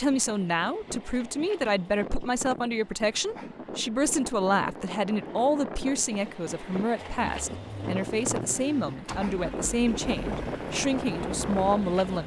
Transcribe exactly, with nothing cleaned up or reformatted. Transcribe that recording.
Tell me so now, to prove to me that I'd better put myself under your protection? She burst into a laugh that had in it all the piercing echoes of her Murat past, and her face at the same moment underwent the same change, shrinking into a small, malevolent